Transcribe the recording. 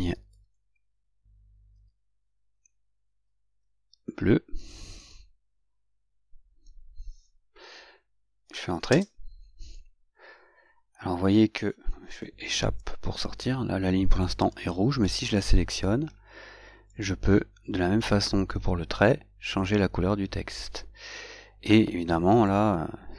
bleu. Je fais entrer. Alors vous voyez que je fais échappe pour sortir. Là la ligne pour l'instant est rouge, mais si je la sélectionne, je peux, de la même façon que pour le trait, changer la couleur du texte. Et évidemment là,